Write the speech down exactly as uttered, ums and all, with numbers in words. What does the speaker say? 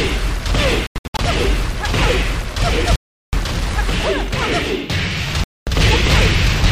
(no speech)